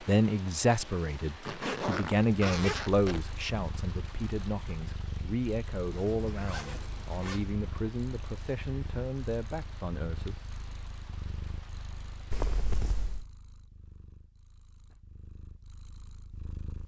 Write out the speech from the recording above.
Then, exasperated, he began again with blows, shouts, and repeated knockings, re-echoed all around. On leaving the prison, the procession turned their backs on Ursus.